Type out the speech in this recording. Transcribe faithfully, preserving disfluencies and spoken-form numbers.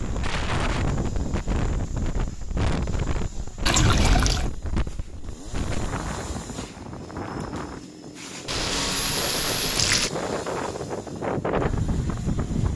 (no speech)